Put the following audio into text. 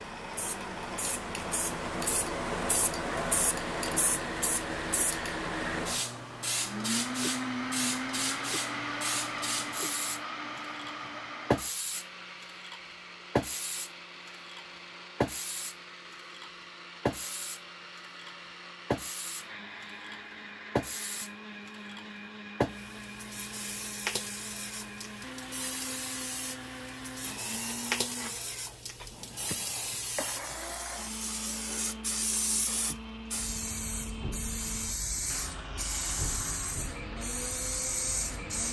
(no speech)